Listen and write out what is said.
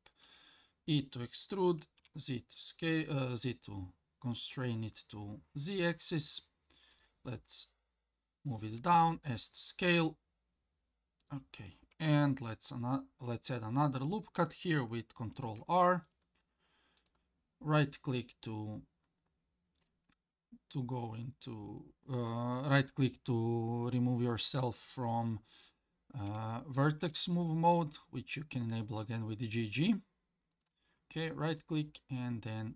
E to extrude, Z to scale, Z to constrain it to Z-axis. Let's move it down, S to scale. Okay, and let's add another loop cut here with Control R. Right click to go into right click to remove yourself from vertex move mode, which you can enable again with the GG. Okay, right click and then